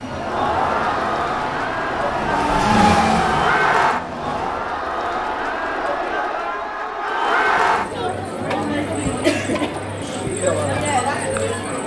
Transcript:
(no speech)